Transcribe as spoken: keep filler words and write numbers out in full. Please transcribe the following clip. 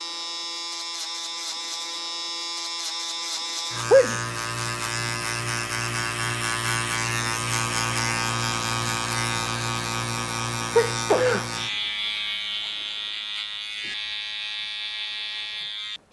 (no speech)